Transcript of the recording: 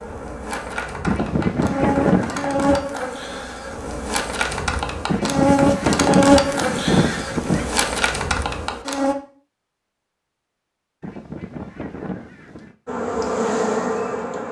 (no speech)